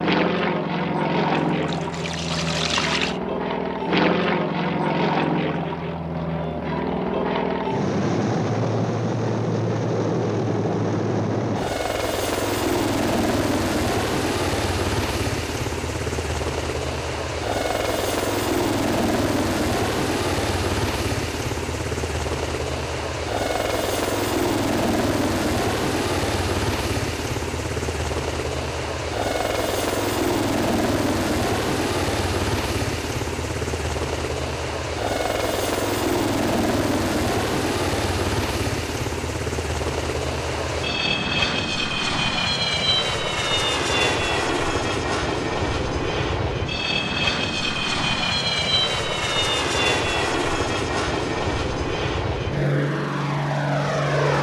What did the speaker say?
(no speech)